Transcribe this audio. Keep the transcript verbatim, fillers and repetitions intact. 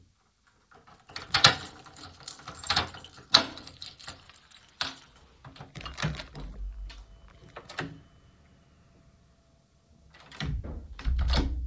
(no speech)